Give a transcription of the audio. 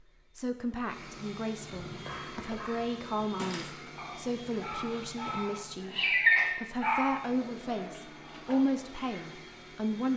so compact and graceful, of her grey calm eyes, so full of purity and mischief, of her fair oval face, almost pale, unwonted